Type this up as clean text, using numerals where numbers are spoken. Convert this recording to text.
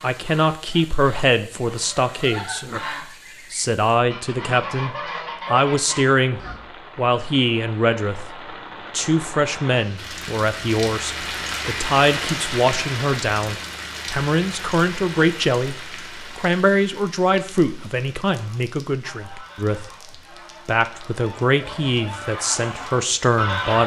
"I cannot keep her head for the stockade, sir," said I to the captain. I was steering, while he and Redruth, 2 fresh men, were at the oars. The tide keeps washing her down. Tamarinds, currant or grape jelly, cranberries or dried fruit of any kind make a good drink. Redruth backed with a great heave that sent her stern bottom